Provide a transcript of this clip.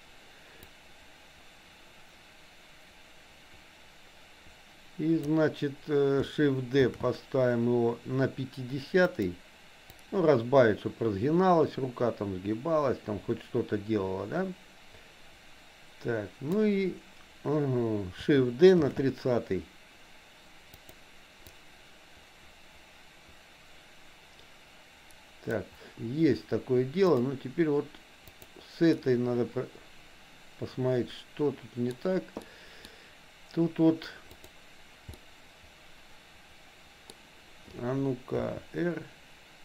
И значит Shift-D поставим его на 50-й. Ну, разбавить, чтобы разгиналась рука, там сгибалась, там хоть что-то делала, да? Так, ну и Shift-D на 30-й. Так, есть такое дело, но теперь вот с этой надо посмотреть, что тут не так. Тут вот, а ну-ка, R,